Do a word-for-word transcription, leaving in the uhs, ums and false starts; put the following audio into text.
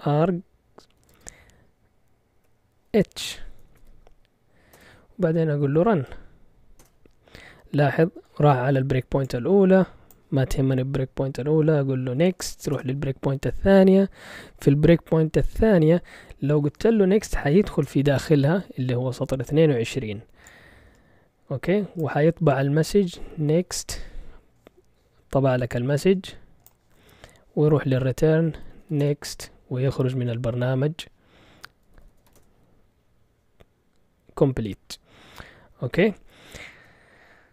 arg h وبعدين اقول له run. لاحظ راح على البريك بوينت الاولى، ما تهمني البريك بوينت الاولى، اقول له نيكست، تروح للبريك بوينت الثانية. في البريك بوينت الثانية لو قلت له نيكست حيدخل في داخلها اللي هو سطر اثنين وعشرين، اوكي، وحيطبع المسج نيكست، طبع لك المسج ويروح للريتيرن نيكست ويخرج من البرنامج كومبليت. اوكي،